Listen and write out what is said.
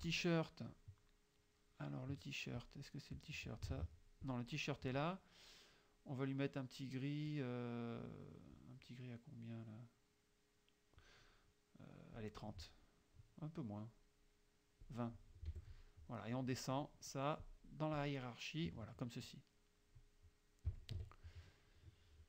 T-shirt. Alors le t-shirt, est-ce que c'est le t-shirt ça? Non, le t-shirt est là. On va lui mettre un petit gris. Un petit gris à combien là? Allez, 30. Un peu moins. 20. Voilà, et on descend ça dans la hiérarchie, voilà, comme ceci.